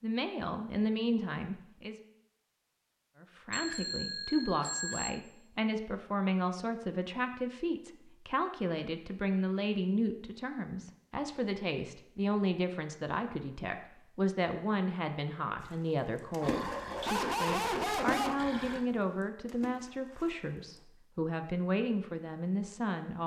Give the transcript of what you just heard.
The male, in the meantime, is frantically 2 blocks away and is performing all sorts of attractive feats calculated to bring the lady newt to terms. As for the taste, the only difference that I could detect was that one had been hot and the other cold. These plates are now giving it over to the master pushers, who have been waiting for them in the sun all